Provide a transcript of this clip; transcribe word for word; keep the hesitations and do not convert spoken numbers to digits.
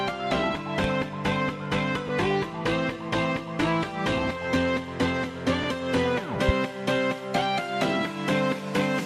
(no speech)